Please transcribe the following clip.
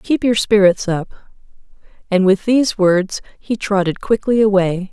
Keep your spirits up." And with these words he trotted quickly away.